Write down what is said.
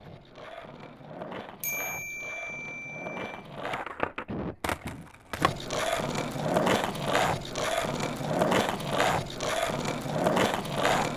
(no speech)